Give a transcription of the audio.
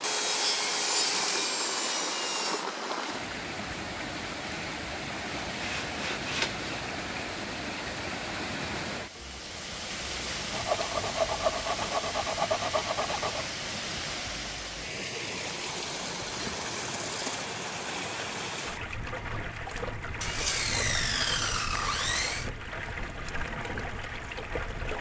(no speech)